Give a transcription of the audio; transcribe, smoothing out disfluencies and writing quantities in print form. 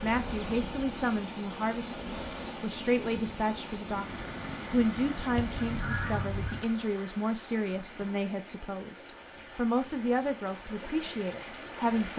Matthew, hastily summoned from the harvest feast, was straightway dispatched for the doctor, who in due time came to discover that the injury was more serious than they had supposed, for most of the other girls could appreciate it, having